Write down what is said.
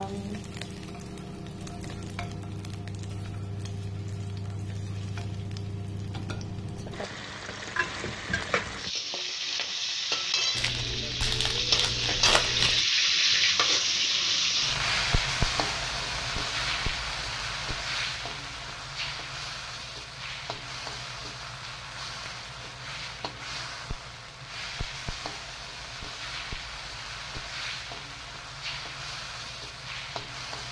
(no speech)